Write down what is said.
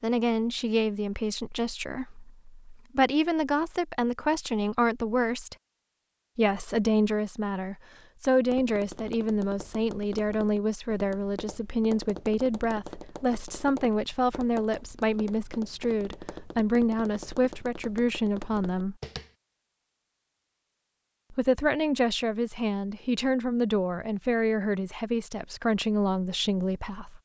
Then again she gave the impatient gesture. "But even the gossip and the questioning aren't the worst." "Yes, a dangerous matter. So dangerous that even the most saintly dared only whisper their religious opinions with bated breath, lest something which fell from their lips might be misconstrued and bring down a swift retribution upon them." With a threatening gesture of his hand he turned from the door, and Ferrier heard his heavy steps crunching along the shingly path.